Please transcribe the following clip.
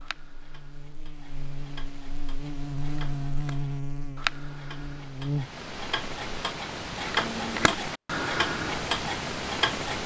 (no speech)